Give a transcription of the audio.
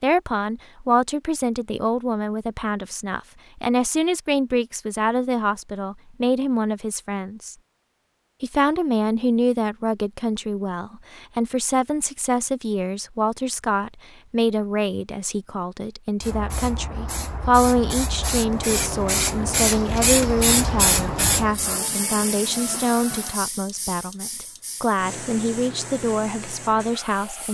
Thereupon, Walter presented the old woman with a pound of snuff, and as soon as Green Breeks was out of the hospital, made him one of his friends. He found a man who knew that rugged country well, and for 7 successive years Walter Scott made a raid, as he called it, into that country, following each stream to its source and studying every ruined tower, castle, from foundation stone to topmost battlement. Glad, when he reached the door of his father's house